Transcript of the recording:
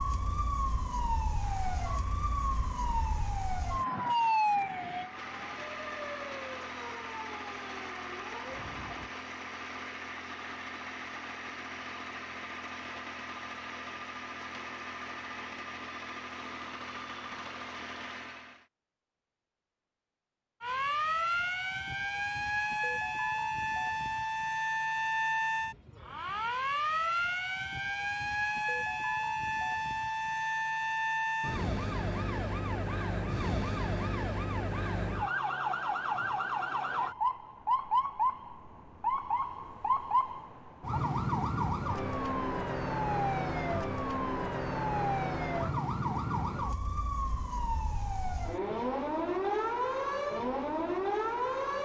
(no speech)